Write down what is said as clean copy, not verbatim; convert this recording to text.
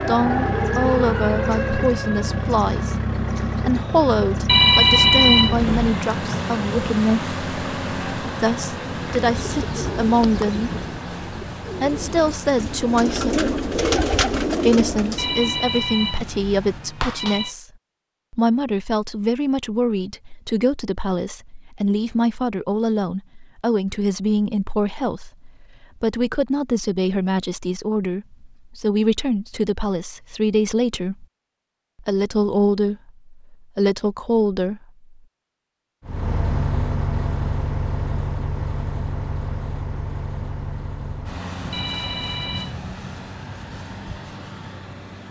Down all over like poisonous flies, and hollowed like the stone by many drops of wickedness. Thus did I sit among them, and still said to myself, innocence is everything petty of its pettiness. My mother felt very much worried to go to the palace and leave my father all alone, owing to his being in poor health, but we could not disobey Her Majesty's order, so we returned to the palace 3 days later, a little older, a little colder.